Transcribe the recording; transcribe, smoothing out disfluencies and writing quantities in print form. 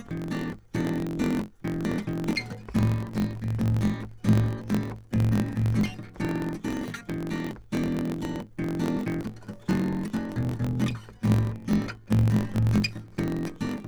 (no speech)